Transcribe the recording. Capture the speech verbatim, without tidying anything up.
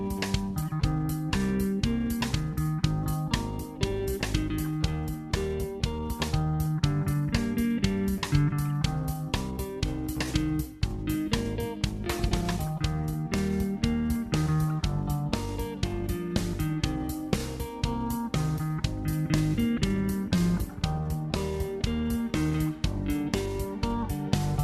(no speech)